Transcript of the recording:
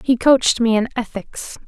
He coached me in ethics.